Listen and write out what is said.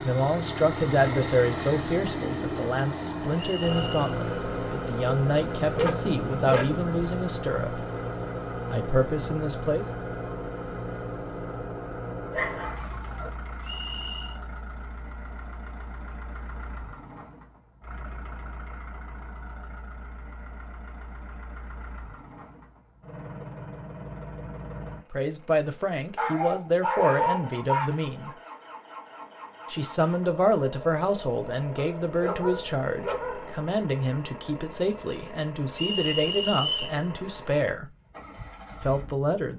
Milon struck his adversary so fiercely that the lance splintered in his gauntlet, but the young knight kept his seat without even losing a stirrup. "I purpose in this place..." Praised by the Frank, he was therefore envied of the mean. She summoned a varlet of her household and gave the bird to his charge, commanding him to keep it safely, and to see that it ate enough and to spare. He felt the letter